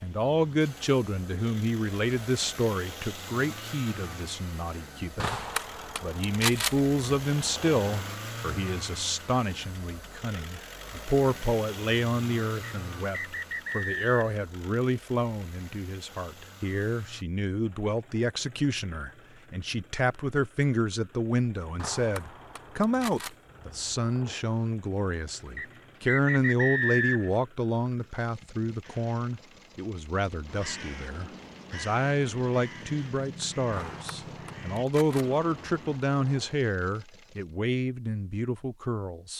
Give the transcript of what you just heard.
And all good children to whom he related this story took great heed of this naughty Cupid. But he made fools of him still, for he is astonishingly cunning. The poor poet lay on the earth and wept, for the arrow had really flown into his heart. Here, she knew, dwelt the executioner, and she tapped with her fingers at the window and said, "Come out!" The sun shone gloriously. Karen and the old lady walked along the path through the corn. It was rather dusty there. His eyes were like two bright stars, and although the water trickled down his hair, it waved in beautiful curls.